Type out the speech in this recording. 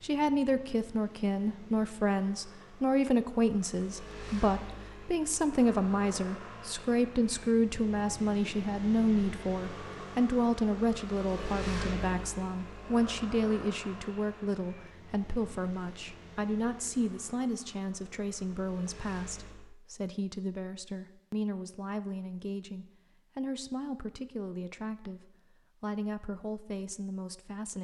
She had neither kith nor kin, nor friends, nor even acquaintances, but, being something of a miser, scraped and screwed to amass money she had no need for, and dwelt in a wretched little apartment in a back slum, whence she daily issued to work little and pilfer much. "I do not see the slightest chance of tracing Berwin's past," said he to the barrister. Her demeanor was lively and engaging, and her smile particularly attractive, lighting up her whole face in the most fascinating